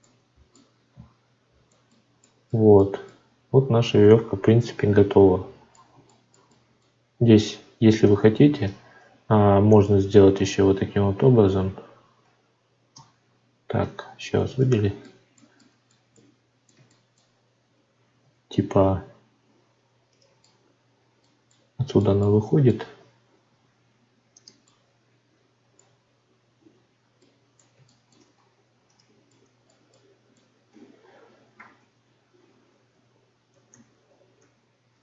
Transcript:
Вот наша веревка, в принципе, готова. Здесь, если вы хотите, можно сделать еще вот таким вот образом. Так, еще раз выделить. Типа отсюда она выходит.